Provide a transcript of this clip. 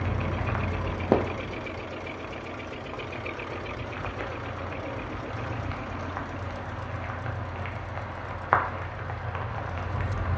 (no speech)